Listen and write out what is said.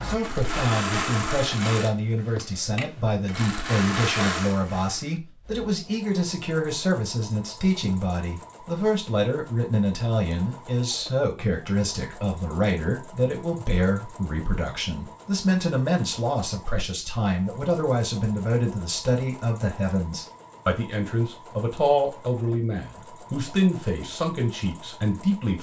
Quite profound was the impression made on the University Senate by the deep erudition of Laura Bassi that it was eager to secure her services in its teaching body. The first letter, written in Italian, is so characteristic of the writer that it will bear reproduction. This meant an immense loss of precious time that would otherwise have been devoted to the study of the heavens. By the entrance of a tall, elderly man, whose thin face, sunken cheeks, and deeply